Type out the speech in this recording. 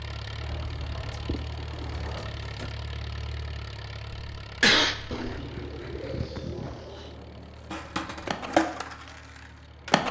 (no speech)